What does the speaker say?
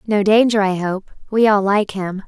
No danger, I hope. We all like him.